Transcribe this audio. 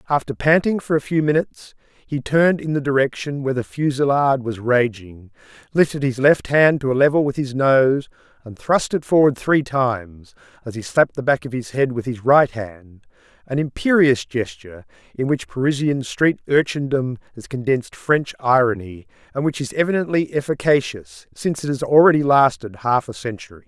After panting for a few minutes, he turned in the direction where the fusillade was raging, lifted his left hand to a level with his nose, and thrust it forward 3 times as he slapped the back of his head with his right hand, an imperious gesture in which Parisian street urchindom has condensed French irony, and which is evidently efficacious, since it has already lasted half a century.